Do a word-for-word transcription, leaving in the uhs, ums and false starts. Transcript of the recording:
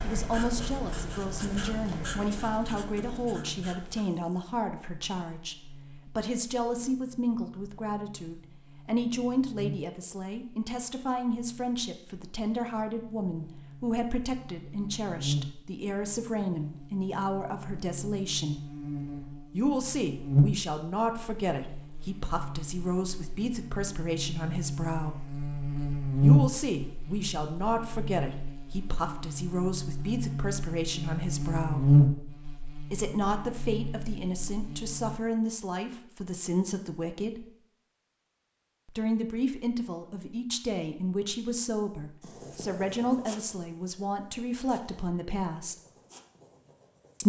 He was almost jealous of Rosamond Jernam when he found how great a hold she had obtained on the heart of her charge; but his jealousy was mingled with gratitude, and he joined Lady Eversleigh in testifying his friendship for the tender hearted woman who had protected and cherished the heiress of Raynham in the hour of her desolation. "You will see we shall not forget it," he puffed as he rose with beads of perspiration on his brow. "You will see we shall not forget it," he puffed as he rose with beads of perspiration on his brow. Is it not the fate of the innocent to suffer in this life for the sins of the wicked? During the brief interval of each day in which he was sober, Sir Reginald Eversleigh was wont to reflect upon the past.